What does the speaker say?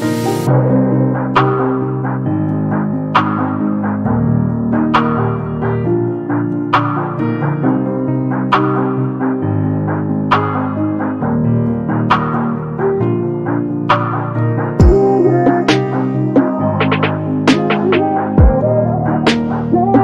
(no speech)